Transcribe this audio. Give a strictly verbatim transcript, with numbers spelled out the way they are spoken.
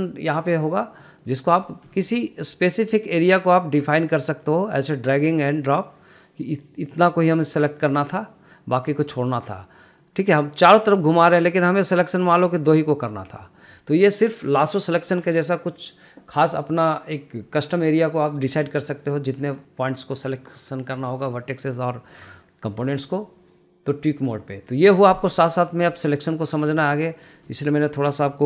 यहाँ पे होगा जिसको आप किसी स्पेसिफिक एरिया को आप डिफाइन कर सकते हो ऐसे ड्रैगिंग एंड ड्रॉप कि इतना को ही हमें सेलेक्ट करना था, बाकी को छोड़ना था। ठीक है, हम चारों तरफ घुमा रहे हैं लेकिन हमें सिलेक्शन मान लो कि दो ही को करना था। तो ये सिर्फ लासो सिलेक्शन के जैसा कुछ खास अपना एक कस्टम एरिया को आप डिसाइड कर सकते हो, जितने पॉइंट्स को सिलेक्शन करना होगा वर्टेक्सेस और कंपोनेंट्स को, तो ट्विक मोड पे। तो ये हुआ आपको साथ साथ में आप सिलेक्शन को समझना आगे, इसलिए मैंने थोड़ा सा आपको